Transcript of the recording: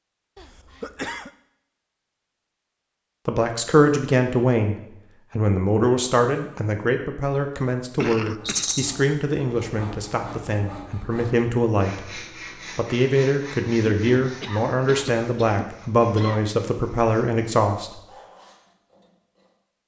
The black's courage began to wane, and when the motor was started and the great propeller commenced to whir, he screamed to the Englishman to stop the fan and permit him to alight. But the aviator could neither hear nor understand the black above the noise of the propeller and exhaust.